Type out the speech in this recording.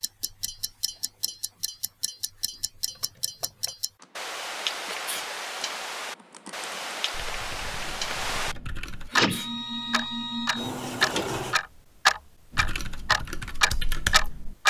(no speech)